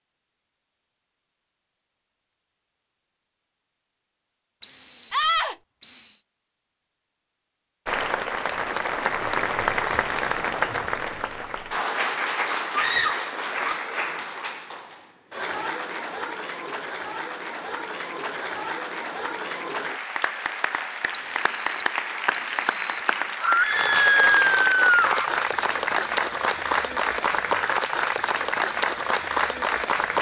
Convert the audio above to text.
(no speech)